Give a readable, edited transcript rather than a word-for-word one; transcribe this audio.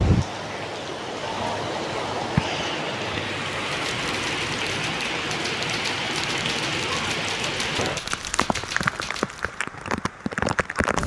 (no speech)